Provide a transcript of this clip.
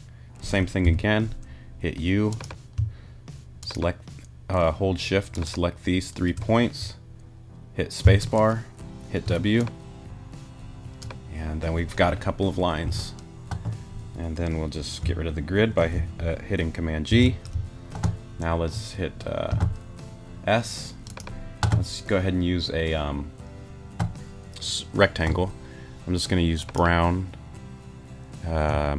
Same thing again, hit U, select, hold shift and select these 3 points, hit spacebar, hit W, and then we've got a couple of lines. And then we'll just get rid of the grid by hitting Command G. Now let's hit S. Let's go ahead and use a rectangle. I'm just going to use brown